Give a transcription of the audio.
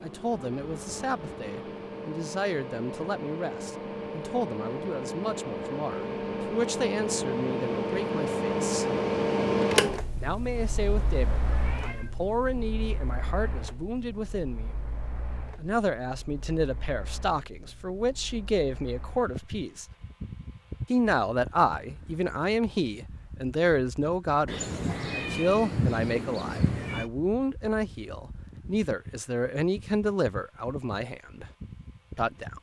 I told them it was the Sabbath day, and desired them to let me rest, and told them I would do as much more tomorrow. To which they answered me they would break my face. Now may I say with David, I am poor and needy, and my heart is wounded within me. Another asked me to knit a pair of stockings, for which she gave me a quart of peas. See now that I, even I am he, and there is no God with me. I kill, and I make alive. I wound, and I heal. Neither is there any can deliver out of my hand. Cut down.